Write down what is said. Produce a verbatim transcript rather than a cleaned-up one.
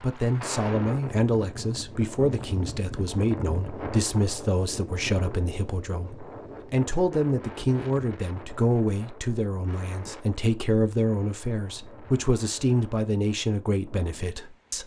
But then Salome and Alexis, before the king's death was made known, dismissed those that were shut up in the hippodrome, and told them that the king ordered them to go away to their own lands and take care of their own affairs, which was esteemed by the nation a great benefit.